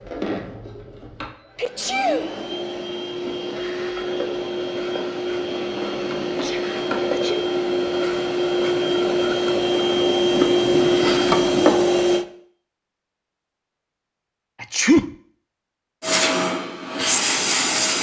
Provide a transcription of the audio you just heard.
Achoo! Achoo!